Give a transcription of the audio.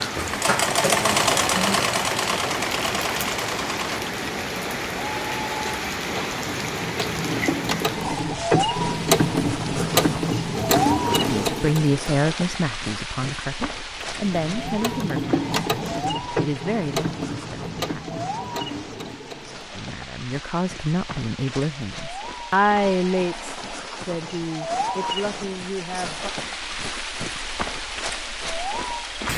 Bring the affair of Miss Matthews upon the carpet, and then turn to murder. It is very likely madam, your cause cannot be in abler hands. Aye, mates, said he. It's lucky you have...